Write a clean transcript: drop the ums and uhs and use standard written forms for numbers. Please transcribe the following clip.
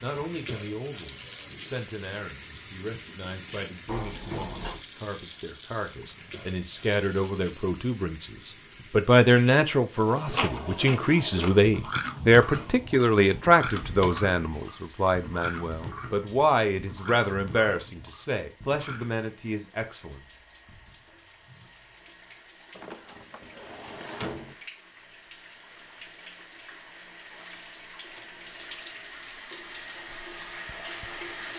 Not only can the old ones, centenarians, be recognized by the greenish lump that carpets their carcass and is scattered over their protuberances, but by their natural ferocity, which increases with age. "They are particularly attractive to those animals," replied Manoel, "but why it is rather embarrassing to say. The flesh of the manatee is excellent."